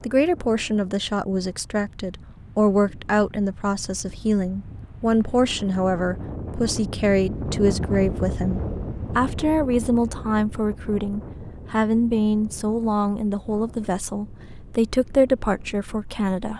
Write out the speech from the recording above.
The greater portion of the shot was extracted, or worked out in the process of healing. One portion, however, Pussy carried to his grave with him. After a reasonable time for recruiting, having been so long in the hull of the vessel, they took their departure for Canada.